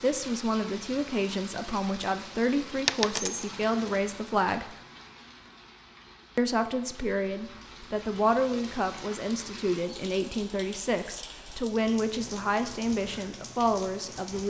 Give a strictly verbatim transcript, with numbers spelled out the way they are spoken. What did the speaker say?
This was one of the two occasions upon which out of thirty-three courses he failed to raise the flag. Years after this period, that the Waterloo Cup was instituted in eighteen thirty-six, to win which is the highest ambition of followers of the